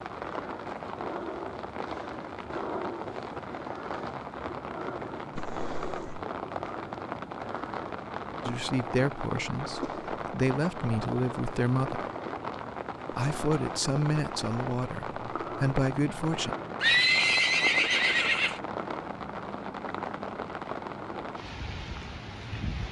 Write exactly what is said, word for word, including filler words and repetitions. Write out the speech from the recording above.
Received their portions, they left me to live with their mother. I floated some minutes on the water, and by good fortune,